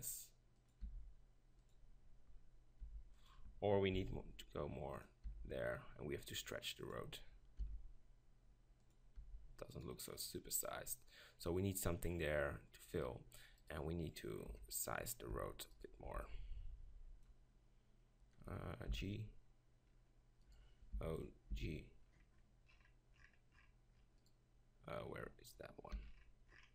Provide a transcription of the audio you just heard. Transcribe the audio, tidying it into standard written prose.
Or we need to go more there, and we have to stretch the road. Doesn't look so supersized. So we need something there to fill, and we need to size the road a bit more. G, O, G. Where is that one?